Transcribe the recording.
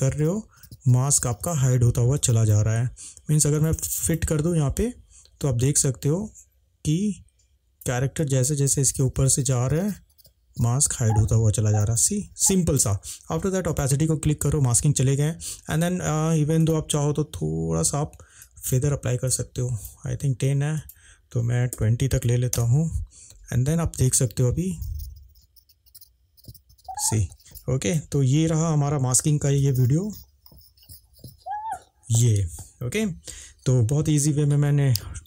कर रहे हो मास्क आपका हाइड होता हुआ चला जा रहा है। मीन्स अगर मैं फिट कर दूँ यहाँ पे तो आप देख सकते हो कि कैरेक्टर जैसे जैसे इसके ऊपर से जा रहा है मास्क हाइड होता हुआ चला जा रहा है। सी सिंपल सा। आफ्टर दैट ओपेसिटी को क्लिक करो, मास्किंग चले गए। एंड देन इवन दो आप चाहो तो थोड़ा सा आप फेदर अप्लाई कर सकते हो। आई थिंक 10 है तो मैं 20 तक ले लेता हूँ। एंड देन आप देख सकते हो अभी सी ओके। तो ये रहा हमारा मास्किंग का ये वीडियो ये ओके। तो बहुत ईजी वे में मैंने